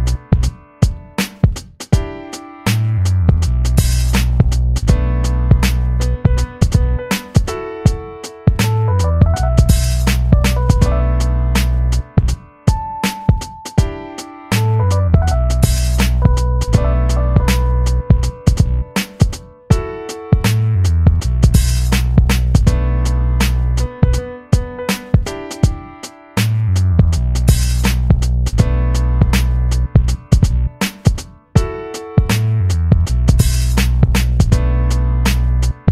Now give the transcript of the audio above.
(no speech)